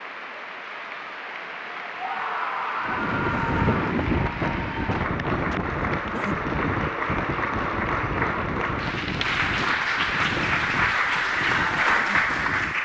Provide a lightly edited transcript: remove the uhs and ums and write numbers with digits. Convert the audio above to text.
(no speech)